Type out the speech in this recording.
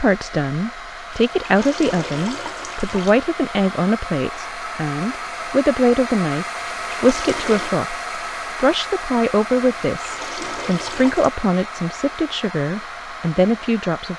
part's done, take it out of the oven, put the white of an egg on a plate, and, with the blade of the knife, whisk it to a froth. Brush the pie over with this, then sprinkle upon it some sifted sugar, and then a few drops of